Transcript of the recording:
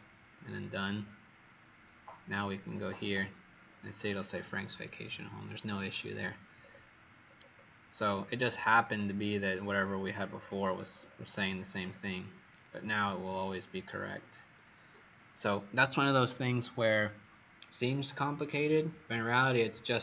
and then done. Now we can go here and say it'll say Frank's Vacation Home. There's no issue there. So it just happened to be that whatever we had before was saying the same thing, but now it will always be correct. So that's one of those things where it seems complicated, but in reality it's just